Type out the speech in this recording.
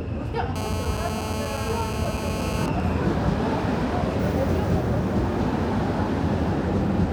(no speech)